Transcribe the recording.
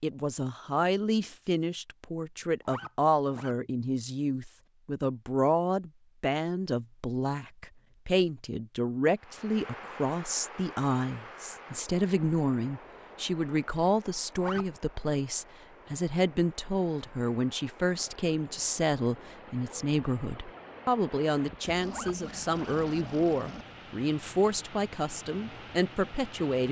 It was a highly finished portrait of Oliver in his youth, with a broad band of black painted directly across the eyes. Instead of ignoring, she would recall the story of the place as it had been told her when she first came to settle in its neighbourhood. Probably on the chances of some early war, reinforced by custom and perpetuated